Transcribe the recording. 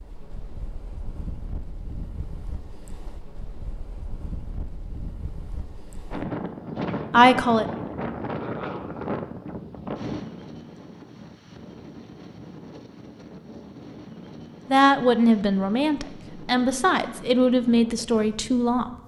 I call it that wouldn't have been romantic, and besides, it would have made the story too long.